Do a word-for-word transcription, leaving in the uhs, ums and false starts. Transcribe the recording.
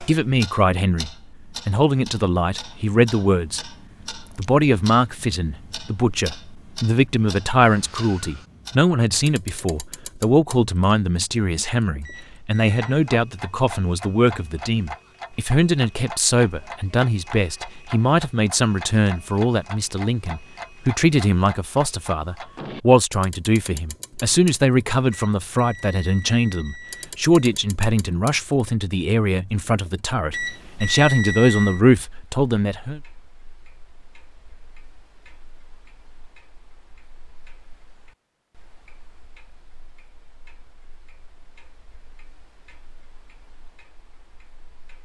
"Give it me," cried Henry, and holding it to the light, he read the words: "The body of Mark Fitton, the butcher, the victim of a tyrant's cruelty." No one had seen it before, though all called to mind the mysterious hammering, and they had no doubt that the coffin was the work of the demon. If Herndon had kept sober and done his best, he might have made some return for all that Mister Lincoln, who treated him like a foster father, was trying to do for him. As soon as they recovered from the fright that had enchained them, Shoreditch and Paddington rushed forth into the area in front of the turret, and shouting to those on the roof, told them that Herndon